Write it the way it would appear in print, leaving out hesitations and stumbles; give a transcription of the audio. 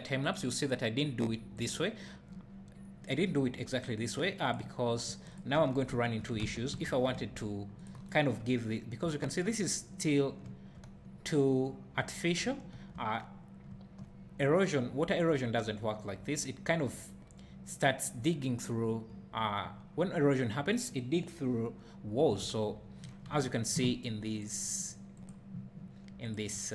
time lapse, you'll see that I didn't do it this way. I didn't do it exactly this way because now I'm going to run into issues. If I wanted to kind of give the, because you can see this is still too artificial. Erosion, water erosion doesn't work like this. It kind of starts digging through, when erosion happens, it digs through walls. So as you can see in this